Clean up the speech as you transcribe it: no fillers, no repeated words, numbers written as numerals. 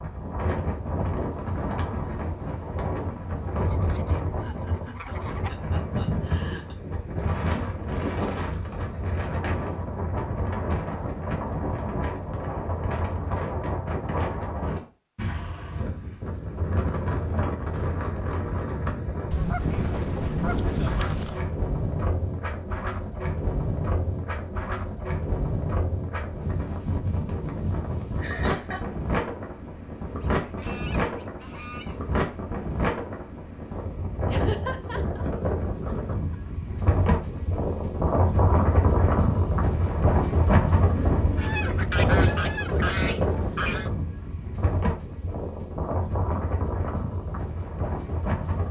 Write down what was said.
(no speech)